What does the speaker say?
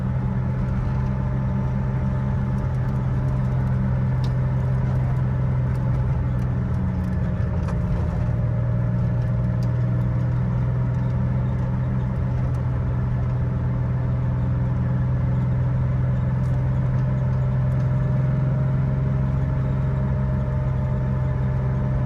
(no speech)